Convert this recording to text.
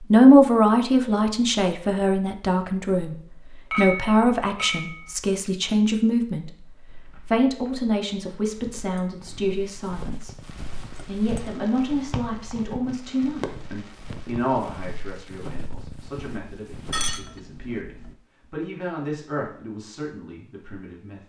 No more variety of light and shade for her in that darkened room. No power of action, scarcely change of movement. Faint alternations of whispered sound and studious silence. And yet the monotonous life seemed almost too much. And in all higher terrestrial animals, such a method of existence disappeared. But even on this earth, it was certainly the primitive method.